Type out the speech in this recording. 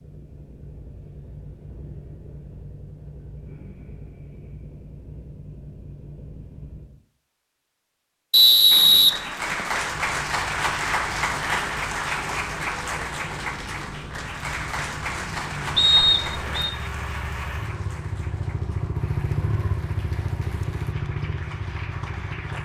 (no speech)